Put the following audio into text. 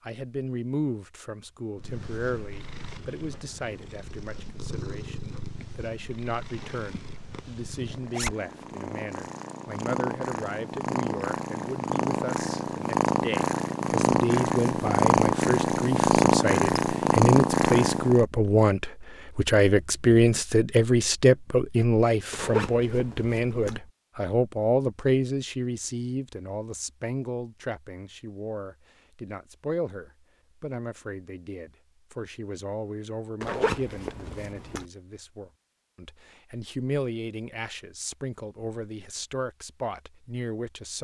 I had been removed from school temporarily, but it was decided after much consideration that I should not return, the decision being left in a manner. My mother had arrived at New York and would be with us the next day. As the days went by, my first grief subsided, and in its place grew up a want, which I have experienced at every step in life from boyhood to manhood. I hope all the praises she received and all the spangled trappings she wore did not spoil her, but I'm afraid they did, for she was always overmuch given to the vanities of this world, and humiliating ashes sprinkled over the historic spot near which a